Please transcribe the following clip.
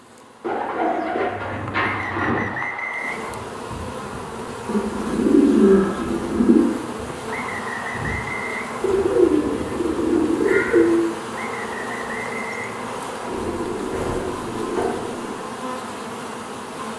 (no speech)